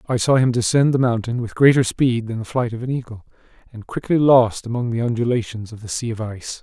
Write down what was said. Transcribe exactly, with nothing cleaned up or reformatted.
I saw him descend the mountain with greater speed than the flight of an eagle, and quickly lost among the undulations of the sea of ice.